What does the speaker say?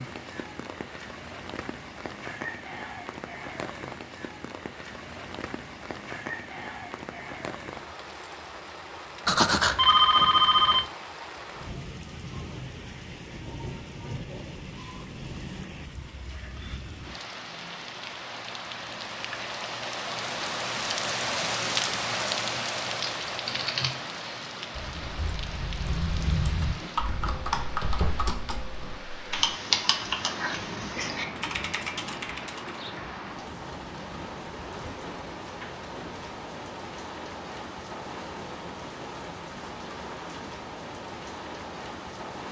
(no speech)